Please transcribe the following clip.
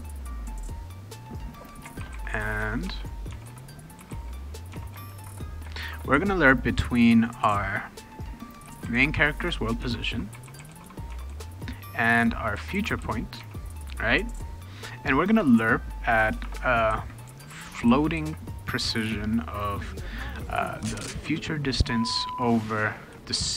And we're going to lerp between our main character's world position and our future point, right? And we're going to lerp at a floating precision of the future distance over the